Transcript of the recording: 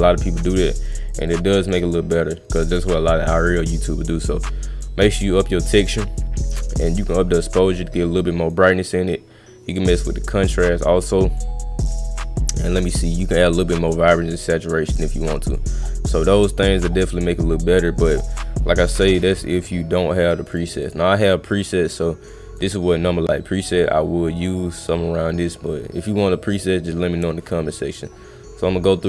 A lot of people do that, and it does make it a little better because that's what a lot of our real YouTubers do. So make sure you up your texture, and you can up the exposure to get a little bit more brightness in it. You can mess with the contrast also, and let me see, you can add a little bit more vibrance and saturation if you want to. So those things will definitely make it look better, but like I say, that's if you don't have the presets. Now I have presets, so this is what number like preset I would use, some around this, but if you want a preset, just let me know in the comment section. So I'm gonna go through